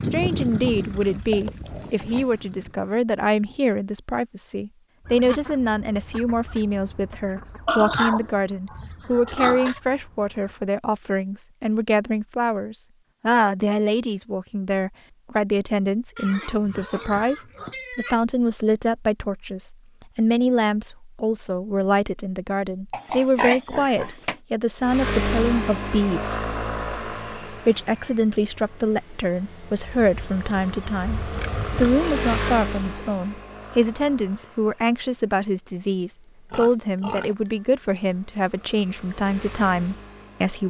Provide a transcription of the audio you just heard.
Strange indeed would it be if he were to discover that I am here in this privacy." They noticed the nun and a few more females with her walking in the garden, who were carrying fresh water for their offerings, and were gathering flowers. "Ah, there are ladies walking there," cried the attendants in tones of surprise. The fountain was lit up by torches, and many lamps also were lighted in the garden. They were very quiet, yet the sound of the telling of beads, which accidentally struck the lectern, was heard from time to time. The room was not far from his own. His attendants, who were anxious about his disease, told him that it would be good for him to have a change from time to time, as he